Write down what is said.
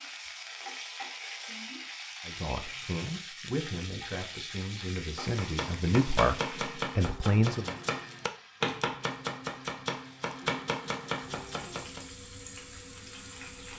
I thought, and with him they tracked the fumes in the vicinity of the nuke park and the plains of...